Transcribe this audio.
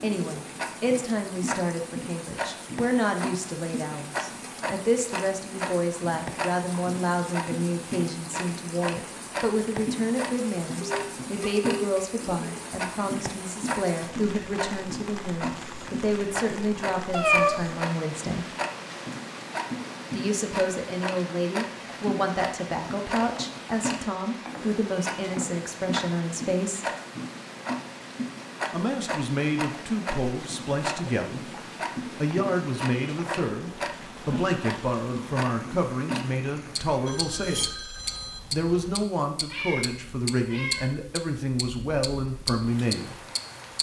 Anyway, it's time we started for Cambridge. We're not used to late hours. At this, the rest of the boys laughed rather more loudly than the occasion seemed to warrant. But with a return of good manners, they bade the girls goodbye and promised Mrs. Blair, who had returned to the room, that they would certainly drop in sometime on Wednesday. "Do you suppose that any old lady will want that tobacco pouch?" asked Tom, with the most innocent expression on his face. A mast was made of 2 poles spliced together. A yard was made of a third. A blanket borrowed from our coverings made a tolerable sail. There was no want of cordage for the rigging, and everything was well and firmly made.